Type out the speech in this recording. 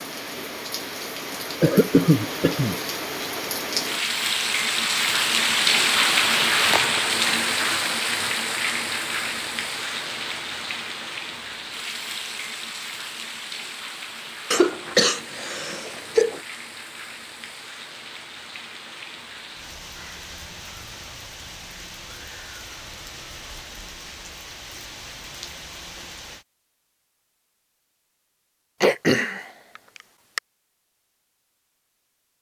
(no speech)